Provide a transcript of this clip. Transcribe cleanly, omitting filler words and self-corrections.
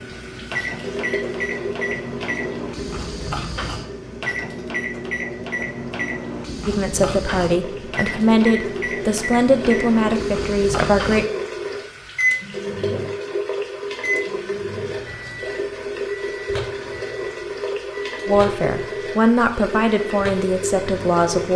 Achievements of the party, and commended the splendid diplomatic victories of our great warfare, one not provided for in the accepted laws of war.